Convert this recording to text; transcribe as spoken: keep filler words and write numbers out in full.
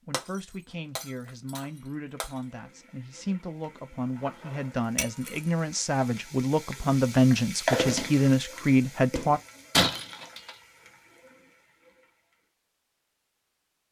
When first we came here, his mind brooded upon that, and he seemed to look upon what he had done as an ignorant savage would look upon the vengeance which his heathenish creed had taught